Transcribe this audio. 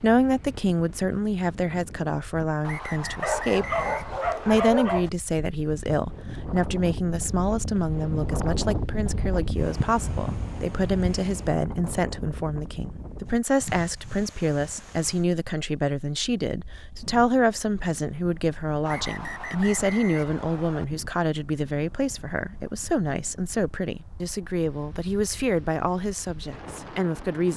Knowing that the king would certainly have their heads cut off for allowing the prince to escape, they then agreed to say that he was ill, and after making the smallest among them look as much like Prince Curlicue as possible, they put him into his bed and sent to inform the king. The princess asked Prince Peerless, as he knew the country better than she did, to tell her of some peasant who would give her a lodging, and he said he knew of an old woman whose cottage would be the very place for her. It was so nice and so pretty. Disagreeable, but he was feared by all his subjects, and with good reason.